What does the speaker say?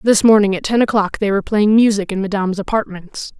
This morning at 10 o'clock they were playing music in Madame's apartments.